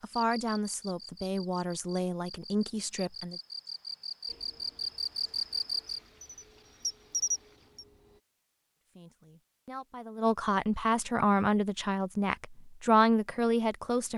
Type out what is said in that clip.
Far down the slope, the bay waters lay like an inky strip, and faintly knelt by the little cot and passed her arm under the child's neck, drawing the curly head close to